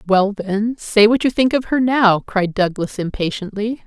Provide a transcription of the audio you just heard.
"Well then, say what you think of her now," cried Douglas impatiently.